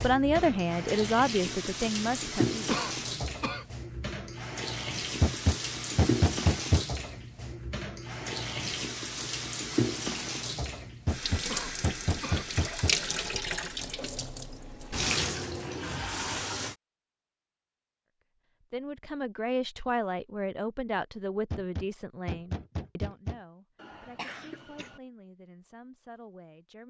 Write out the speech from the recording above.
But on the other hand, it is obvious that the thing must come easy. Then would come a greyish twilight where it opened out to the width of a decent lane. I don't know, but I could see quite plainly that in some subtle way Germany